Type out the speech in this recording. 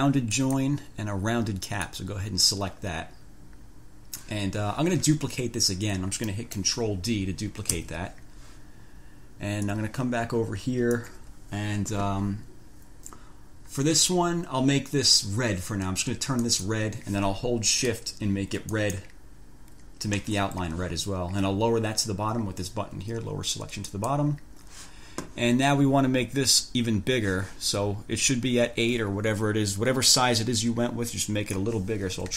rounded join and a rounded cap, so go ahead and select that. And I'm going to duplicate this again. I'm just going to hit Control-D to duplicate that. And I'm going to come back over here, and for this one, I'll make this red for now. I'm just going to turn this red, and then I'll hold Shift and make it red to make the outline red as well. And I'll lower that to the bottom with this button here, lower selection to the bottom. And now we want to make this even bigger, so it should be at 8 or whatever it is, whatever size it is you went with, just make it a little bigger. So I'll